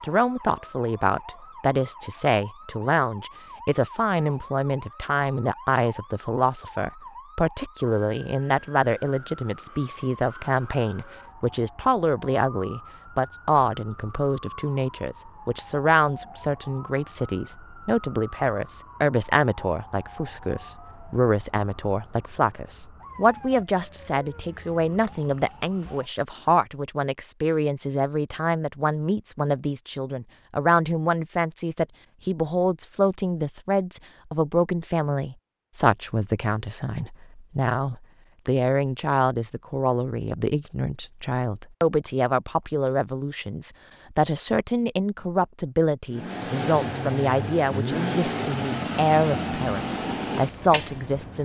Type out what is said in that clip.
To roam thoughtfully about, that is to say, to lounge, is a fine employment of time in the eyes of the philosopher, particularly in that rather illegitimate species of campaign, which is tolerably ugly, but odd and composed of two natures, which surrounds certain great cities, notably Paris, urbis amator like Fuscus, ruris amator like Flaccus. What we have just said takes away nothing of the anguish of heart which one experiences every time that one meets one of these children, around whom one fancies that he beholds floating the threads of a broken family. Such was the countersign. Now, the erring child is the corollary of the ignorant child. The probity of our popular revolutions, that a certain incorruptibility results from the idea which exists in the air of Paris, as salt exists in